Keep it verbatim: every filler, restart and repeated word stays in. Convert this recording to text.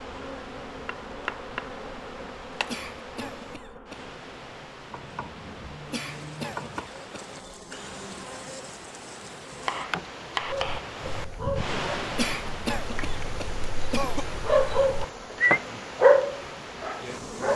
(no speech)